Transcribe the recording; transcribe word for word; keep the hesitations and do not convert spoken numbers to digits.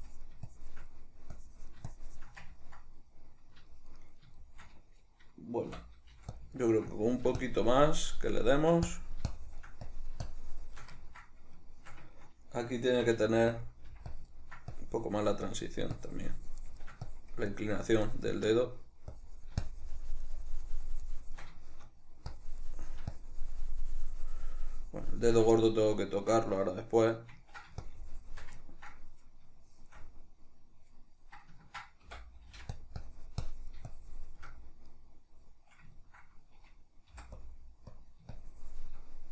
Bueno, yo creo que con un poquito más que le demos. Aquí tiene que tener un poco más la transición también. La inclinación del dedo. Bueno, el dedo gordo tengo que tocarlo ahora después.